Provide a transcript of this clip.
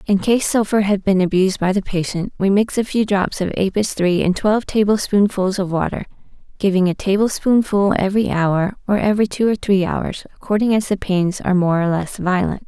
In case sulfur had been abused by the patient, we mix a few drops of APIS 3 in 12 tablespoonfuls of water, giving a tablespoonful every hour or every 2 or 3 hours, according as the pains are more or less violent.